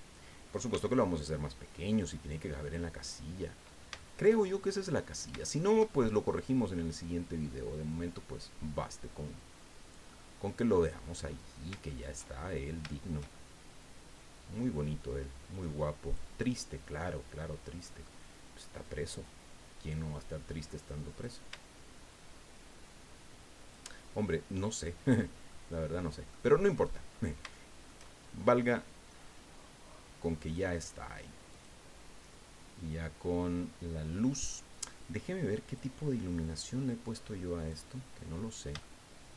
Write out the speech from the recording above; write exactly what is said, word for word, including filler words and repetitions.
Por supuesto que lo vamos a hacer más pequeño, si tiene que caber en la casilla. Creo yo que esa es la casilla. Si no, pues lo corregimos en el siguiente video. De momento, pues baste con, con que lo veamos ahí, que ya está él digno. Muy bonito él, muy guapo. Triste, claro, claro, triste. Pues está preso. ¿Quién no va a estar triste estando preso? Hombre, no sé. La verdad no sé. Pero no importa. Valga con que ya está ahí. Y ya con la luz. Déjeme ver qué tipo de iluminación le he puesto yo a esto. Que no lo sé.